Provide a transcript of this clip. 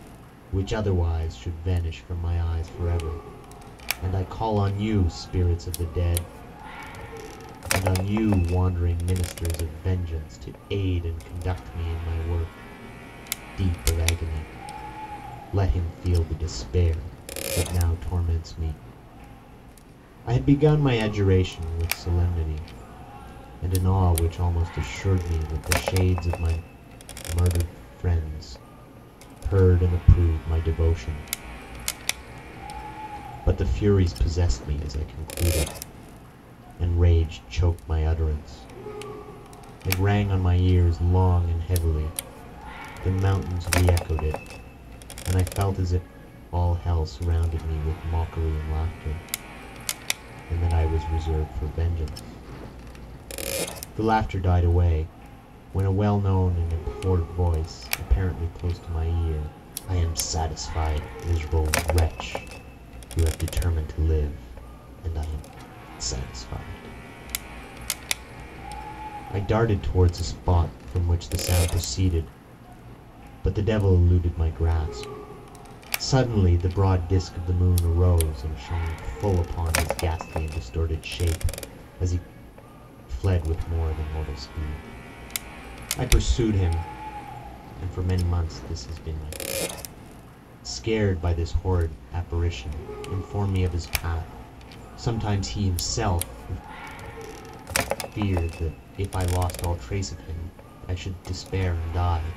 which otherwise should vanish from my eyes forever. And I call on you, spirits of the dead, and on you, wandering ministers of vengeance, to aid and conduct me in my work, deep of agony. Let him feel the despair that now torments me. I had begun my adjuration with solemnity, and an awe which almost assured me that the shades of my murdered friends heard and approved my devotion. But the furies possessed me as I concluded, and rage choked my utterance. It rang on my ears long and heavily. The mountains re-echoed it, and I felt as if all hell surrounded me with mockery and laughter, and that I was reserved for vengeance. The laughter died away, when a well-known and abhorred voice, apparently close to my ear, "I am satisfied, miserable wretch. You have determined to live, and I am satisfied." I darted towards the spot from which the sound proceeded, but the devil eluded my grasp. Suddenly the broad disk of the moon arose and shone full upon his ghastly and distorted shape as he fled with more than mortal speed. I pursued him, and for many months this has been my fate. Scared by this horrid apparition, informed me of his path. Sometimes he himself feared that if I lost all trace of him, I should despair and die.